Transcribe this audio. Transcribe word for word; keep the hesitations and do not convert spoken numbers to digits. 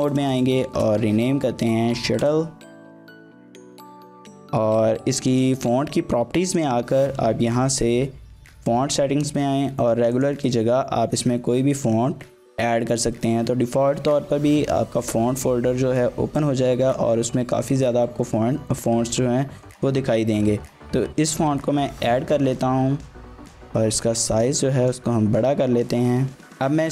Mode में आएंगे और रीनेम करते हैं शटल, और इसकी फ़ॉन्ट की प्रॉपर्टीज़ में आकर आप यहाँ से फ़ॉन्ट सेटिंग्स में आएँ और रेगुलर की जगह आप इसमें कोई भी फ़ॉन्ट ऐड कर सकते हैं। तो डिफ़ॉल्ट तौर पर भी आपका फ़ॉन्ट फ़ोल्डर जो है ओपन हो जाएगा और उसमें काफ़ी ज़्यादा आपको फ़ॉन्ट फ़ॉन्ट्स जो हैं वो दिखाई देंगे। तो इस फ़ॉन्ट को मैं ऐड कर लेता हूँ और इसका साइज़ जो है उसको हम बड़ा कर लेते हैं। अब मैं